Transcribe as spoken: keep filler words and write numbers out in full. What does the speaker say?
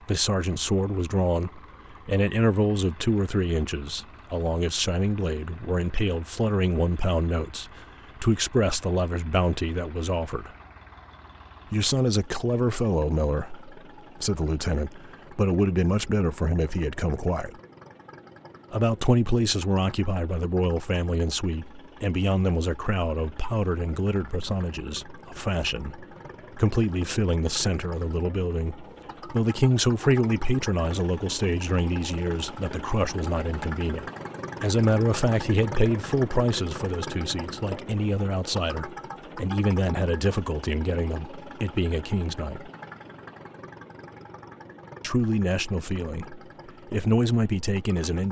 The sergeant's sword was drawn, and at intervals of two or three inches along its shining blade were impaled fluttering one-pound notes to express the lavish bounty that was offered. "Your son is a clever fellow, Miller," said the lieutenant, "but it would have been much better for him if he had come quiet." About twenty places were occupied by the royal family and suite, and beyond them was a crowd of powdered and glittered personages of fashion, completely filling the center of the little building, though the king so frequently patronized the local stage during these years that the crush was not inconvenient. As a matter of fact, he had paid full prices for those two seats, like any other outsider, and even then had a difficulty in getting them, it being a king's night. Truly national feeling, if noise might be taken as an